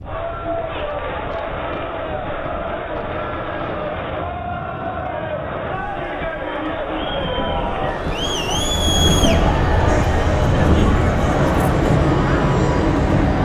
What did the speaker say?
(no speech)